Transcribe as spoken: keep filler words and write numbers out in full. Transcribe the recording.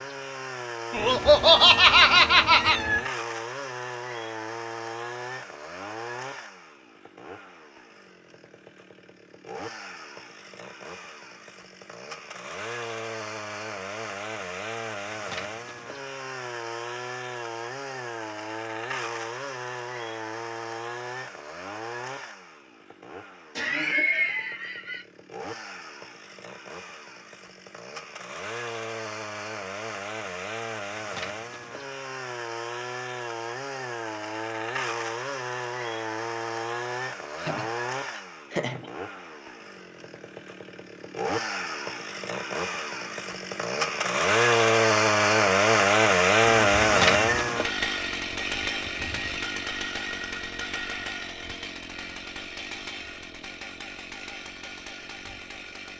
(no speech)